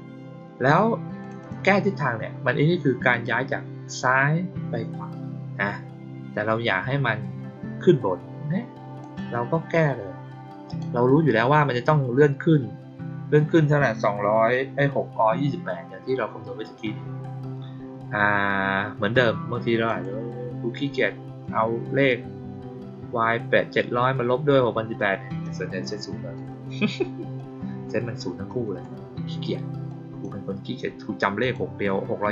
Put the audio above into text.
แล้วแก้ทิศทางเนี่ยมันนี่คือการย้ายจากซ้ายไปขวานะแต่เราอยากให้มันขึ้นบนนะเราก็แก้เลยเรารู้อยู่แล้วว่ามันจะต้องเลื่อนขึ้นเท่าไหร่628อย่างที่เราคำนวณไว้ตะกี้เหมือนเดิมบางทีเราอาจจะดูขี้เกียจเอาเลข y 700มาลบด้วย6,018ส่วนใหญ่เซตศูนย์เลยเซตมันศูนย์ทั้งคู่เลยขี้เกียจกูเป็นคนขี้เกียจถูกจำเลข6 เดียว